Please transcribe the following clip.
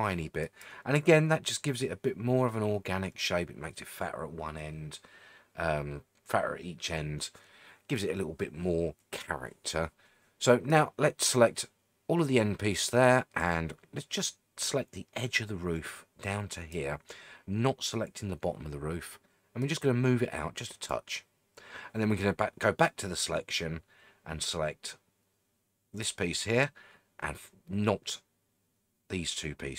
tiny bit. And again, that just gives it a bit more of an organic shape. It makes it fatter at one end, fatter at each end. Gives it a little bit more character. So now let's select all of the end piece there, and let's just select the edge of the roof down to here, not selecting the bottom of the roof. And we're just going to move it out just a touch. And then we're going to go back to the selection and select this piece here, and not these two pieces.